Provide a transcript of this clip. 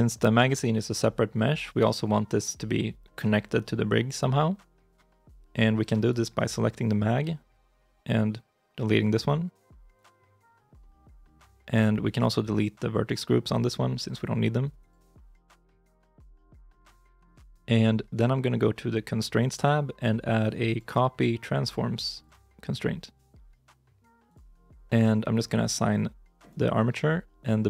Since the magazine is a separate mesh, we also want this to be connected to the brig somehow. And we can do this by selecting the mag and deleting this one. And we can also delete the vertex groups on this one since we don't need them. And then I'm going to go to the Constraints tab and add a Copy Transforms constraint. And I'm just going to assign the armature and the